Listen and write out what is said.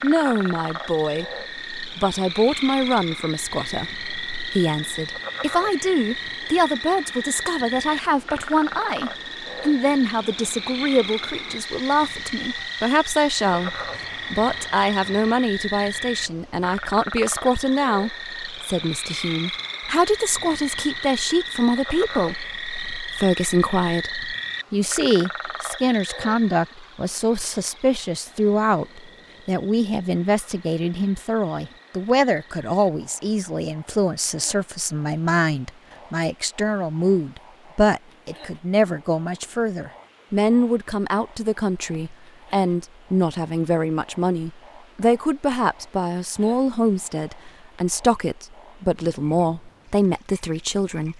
"No, my boy, but I bought my run from a squatter," he answered. "If I do, the other birds will discover that I have but one eye, and then how the disagreeable creatures will laugh at me." "Perhaps I shall, but I have no money to buy a station, and I can't be a squatter now," said Mr. Hume. "How do the squatters keep their sheep from other people?" Fergus inquired. "You see, Skinner's conduct was so suspicious throughout that we have investigated him thoroughly. The weather could always easily influence the surface of my mind, my external mood, but it could never go much further. Men would come out to the country, and, not having very much money, they could perhaps buy a small homestead and stock it, but little more. They met the 3 children,